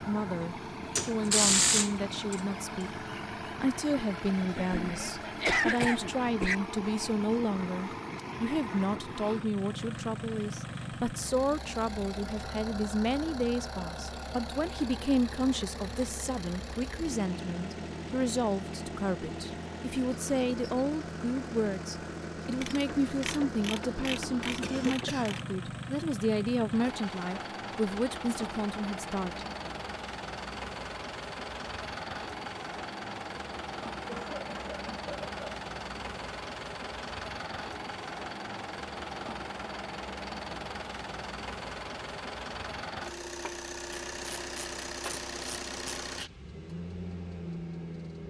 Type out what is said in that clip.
Mother, she went on, seeing that she would not speak. I too have been rebellious, but I am striving to be so no longer. You have not told me what your trouble is, but sore trouble you have had these many days past. But when he became conscious of this sudden, quick resentment, he resolved to curb it. If you would say the old good words, it would make me feel something of the past simplicity of my childhood. That was the idea of merchant life with which Mr. Thornton had started.